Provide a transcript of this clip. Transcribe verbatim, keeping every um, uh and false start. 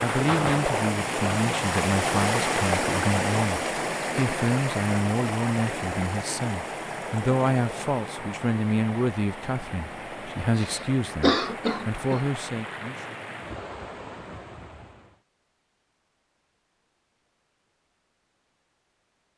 I believe an interview with Fry mentioned that my father's character is not wrong. He affirms I am more your nephew than his son, and though I have faults which render me unworthy of Catherine, she has excused them, and for whose sake you should...